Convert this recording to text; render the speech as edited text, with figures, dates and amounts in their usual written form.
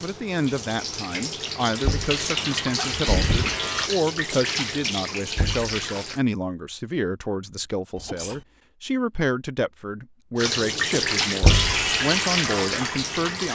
But at the end of that time, either because circumstances had altered, or because she did not wish to show herself any longer severe towards the skilful sailor, she repaired to Deptford, where Drake's ship was moored, went on board and conferred the